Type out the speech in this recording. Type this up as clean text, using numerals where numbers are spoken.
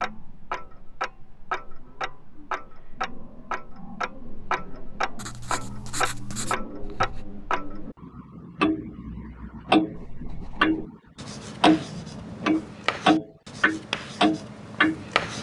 (no speech)